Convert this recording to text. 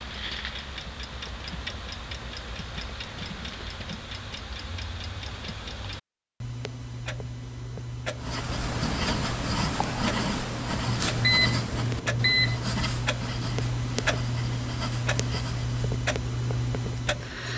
(no speech)